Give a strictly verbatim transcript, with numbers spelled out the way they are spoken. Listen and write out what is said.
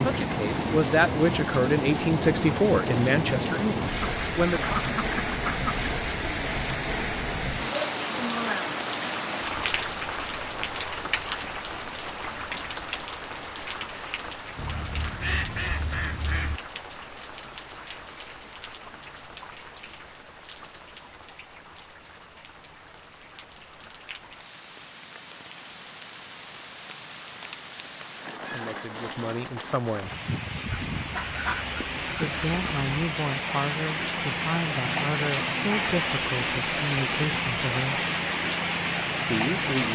Such a case was that which occurred in eighteen sixty-four in Manchester, England, when the with money in some way. To get my newborn Carter to find that utter so difficult of communication to him. Steve,